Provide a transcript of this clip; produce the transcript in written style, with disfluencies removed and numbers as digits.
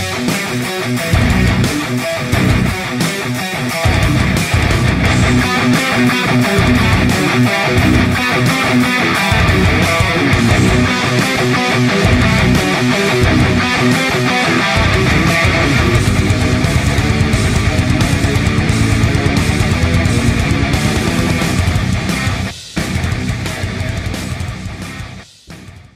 (no speech)